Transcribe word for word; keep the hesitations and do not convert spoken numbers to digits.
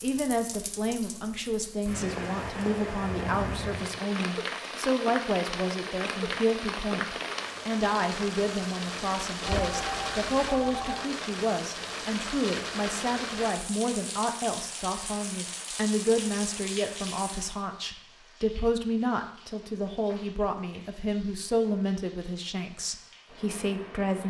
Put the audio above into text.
Even as the flame of unctuous things is wont to move upon the outer surface only, so likewise was it there from heel to point. And I, who with him on the cross and placed, the hope always to preach he was, and truly my savage wife more than aught else doth harm me, and the good master yet from off his haunch deposed me not, till to the whole he brought me of him who so lamented with his shanks. He said present.